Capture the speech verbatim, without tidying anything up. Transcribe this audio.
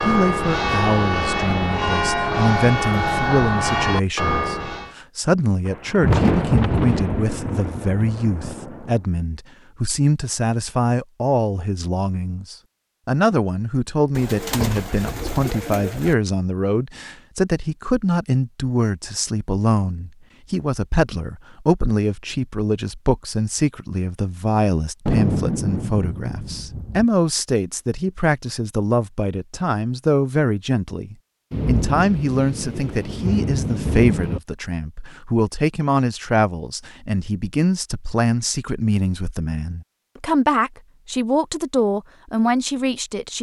He lay for hours dreaming of this and inventing thrilling situations. Suddenly, at church, he became acquainted with the very youth, Edmund, who seemed to satisfy all his longings. Another one, who told me that he had been twenty-five years on the road, said that he could not endure to sleep alone. He was a peddler, openly of cheap religious books and secretly of the vilest pamphlets and photographs. M O states that he practices the love bite at times, though very gently. In time, he learns to think that he is the favorite of the tramp, who will take him on his travels, and he begins to plan secret meetings with the man. "Come back." She walked to the door, and when she reached it, she